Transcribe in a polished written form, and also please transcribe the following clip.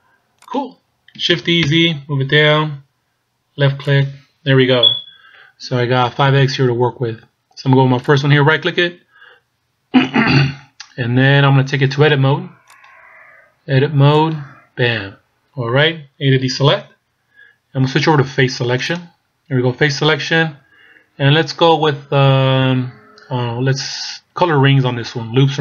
Cool. Shift easy, move it down, left click, there we go. So I got 5X here to work with. So I'm going to go with my first one here, right click it, and then I'm going to take it to edit mode. Edit mode, bam. Alright, A to deselect. I'm going to switch over to face selection. There we go, face selection. And let's go with, let's color rings on this one, loops